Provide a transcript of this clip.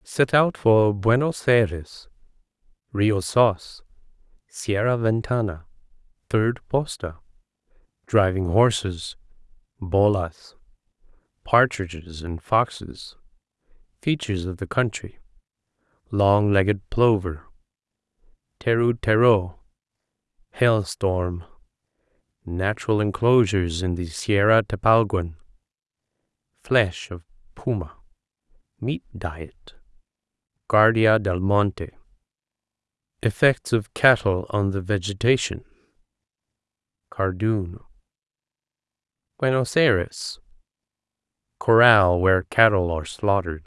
Set out for Buenos Aires. Rio Sauce. Sierra Ventana. Third Posta. Driving horses. Bolas. Partridges and foxes. Features of the country. Long-legged plover. Teru-Tero. Hailstorm. Natural enclosures in the Sierra Tapalguan. Flesh of puma. Meat diet. Guardia del Monte. Effects of cattle on the vegetation. Cardoon. Buenos Aires. Corral where cattle are slaughtered.